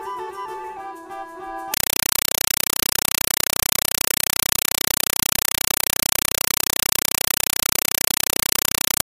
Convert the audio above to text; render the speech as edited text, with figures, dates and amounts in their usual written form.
(no speech)